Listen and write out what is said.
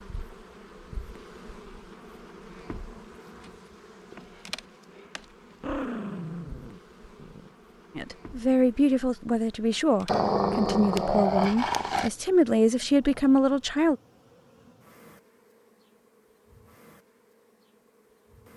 Very beautiful weather, to be sure, continued the poor woman, as timidly as if she had become a little child.